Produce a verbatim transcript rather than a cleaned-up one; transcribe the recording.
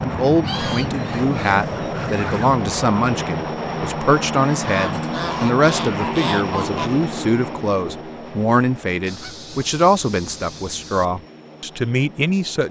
The old pointed blue hat that had belonged to some Munchkin was perched on his head, and the rest of the figure was a blue suit of clothes, worn and faded, which had also been stuffed with straw. To meet any such